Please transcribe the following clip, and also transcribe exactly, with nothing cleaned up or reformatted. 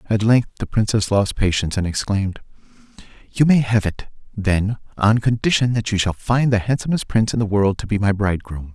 At length the princess lost patience and exclaimed, "You may have it, then, on condition that you shall find the handsomest prince in the world to be my bridegroom."